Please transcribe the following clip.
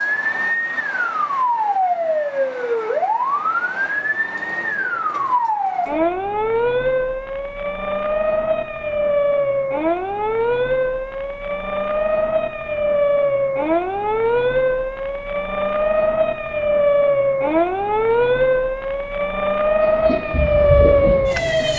(no speech)